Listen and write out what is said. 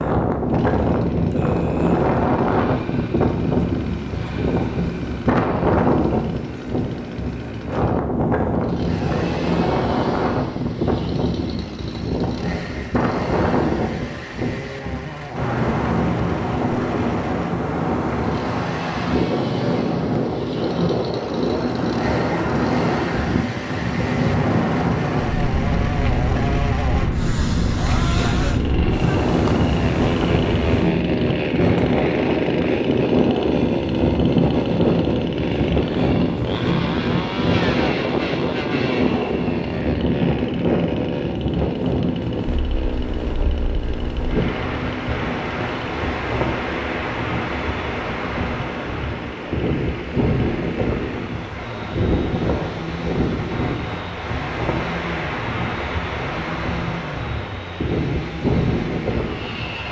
(no speech)